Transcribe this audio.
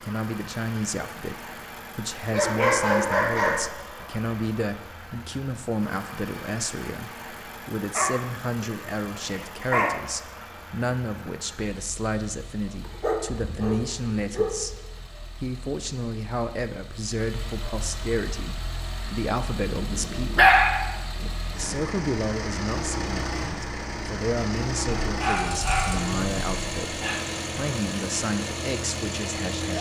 cannot be the Chinese alphabet, which has more signs than words. It cannot be the cuneiform alphabet of Assyria, with its 700 arrow-shaped characters, none of which bear the slightest affinity to the Phoenician letters. He fortunately, however, preserved for posterity the alphabet of this people. The circle below is not significant, for there are many circular figures in the Maya alphabet, finding the sign for X, which is ##.